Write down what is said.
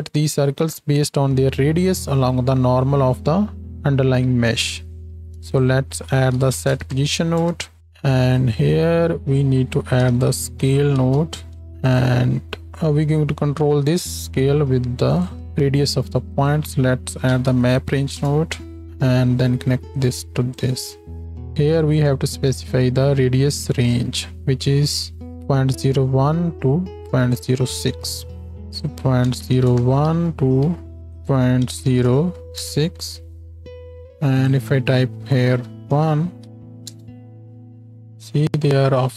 these circles based on their radius along the normal of the underlying mesh. So let's add the set position node, and here we need to add the scale node, and we're going to control this scale with the radius of the points. Let's add the map range node and then connect this to this. Here we have to specify the radius range, which is 0.01 to 0.06. So 0.01 to 0.06, and if I type here 1, see they are of